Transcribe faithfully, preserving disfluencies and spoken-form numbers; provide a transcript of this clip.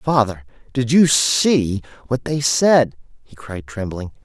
"Father, did you see what they said?" he cried, trembling.